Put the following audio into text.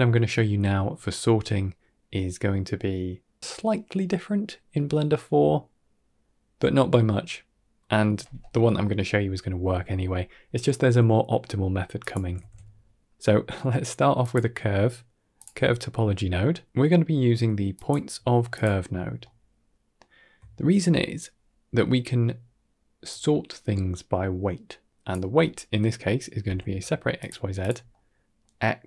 I'm going to show you now for sorting is going to be slightly different in Blender 4, but not by much. And the one I'm going to show you is going to work anyway. It's just there's a more optimal method coming. So let's start off with a curve topology node. We're going to be using the points of curve node. The reason is that we can sort things by weight. And the weight in this case is going to be a separate XYZ, X,